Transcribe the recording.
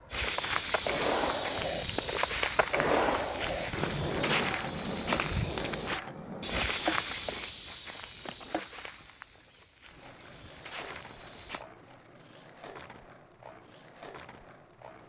(no speech)